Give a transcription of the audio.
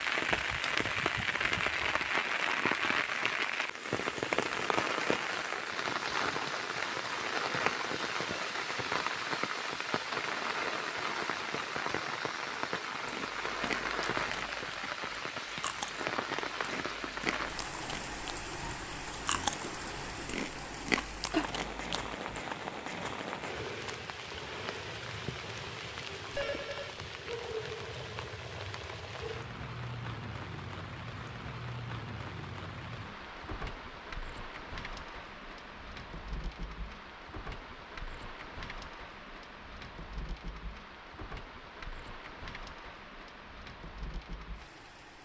(no speech)